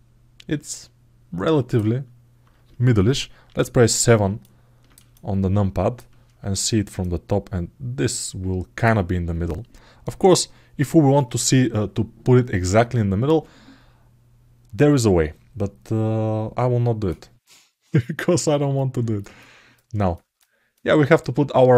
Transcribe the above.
It's relatively middle-ish. Let's press 7 on the numpad and see it from the top, and this will kind of be in the middle. Of course, if we want to see to put it exactly in the middle, there is a way, but I will not do it because I don't want to do it now. Yeah, we have to put our